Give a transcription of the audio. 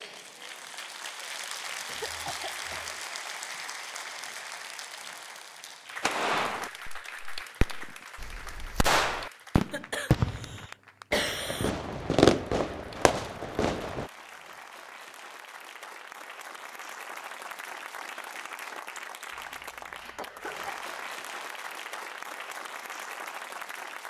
(no speech)